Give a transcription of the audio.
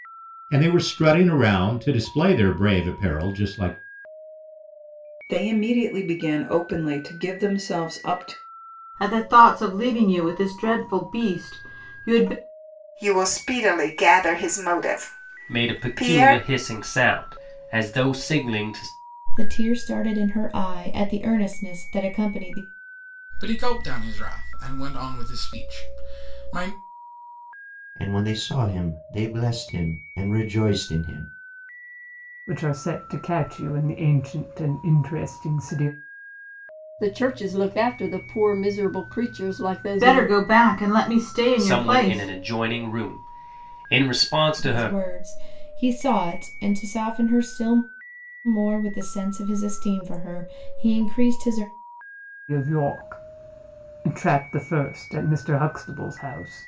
and they were strutting around to display their brave apparel, just like. They immediately began openly to give themselves up to. At the thoughts of leaving you with this dreadful beast, you will speedily gather his motive. Made a peculiar hissing sound, as though signaling to. The tears started in her eye at the earnestness that accompanied the. But he gulped down his wrath and went on with his speech. And when they saw him, they blessed him and rejoiced in him. Which are set to catch you in the ancient and interesting city. The churches look after the poor, miserable creatures like those. Better go back and let me stay in your place. Someone in an adjoining room. In response to her words, he saw it, and to soften her still more with the sense of his esteem for her, he increased his. Of York, trapped the first at Mr. Huxtable's house.